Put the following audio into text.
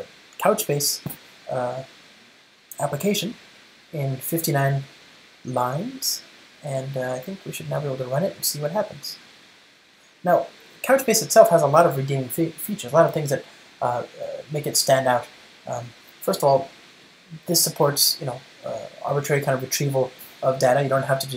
Couchbase application in 59 lines, and I think we should now be able to run it and see what happens. Now, Couchbase itself has a lot of redeeming features, a lot of things that make it stand out. First of all, this supports arbitrary kind of retrieval of data. You don't have to